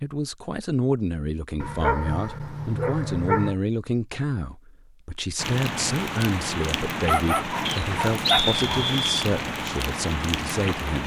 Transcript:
It was quite an ordinary-looking farmyard, and quite an ordinary-looking cow, but she stared so earnestly up at Davy that he felt positively certain she had something to say to him.